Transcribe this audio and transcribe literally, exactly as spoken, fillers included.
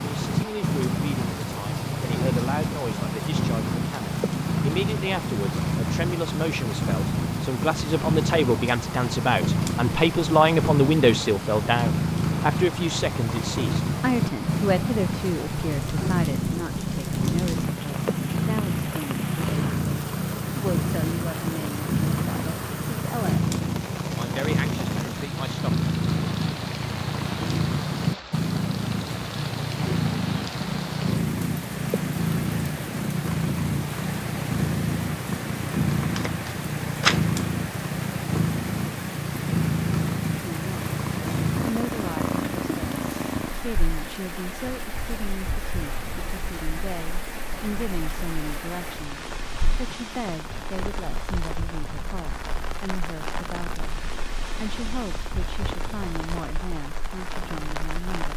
sitting in his room reading at the time when he heard a loud noise like the discharge of a cannon. Immediately afterwards, a tremulous motion was felt. Some glasses upon the table began to dance about, and papers lying upon the windowsill fell down. After a few seconds it ceased. Ireton, who had hitherto appeared decided not to take any notice of her, now exclaimed, "Will tell you what her name is, Miss Barbara. It's Ella." "I'm very anxious to complete my stocking." She had been so exceedingly fatigued the preceding day, in giving so many directions, that she begged they would let somebody read her part, and rehearse the battle, and she hoped that she should find them more advanced when she joined them on Monday.